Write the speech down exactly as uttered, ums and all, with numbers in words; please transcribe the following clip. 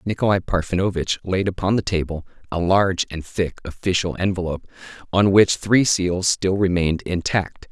Nikolai Parfenovich laid upon the table a large and thick official envelope, on which three seals still remained intact.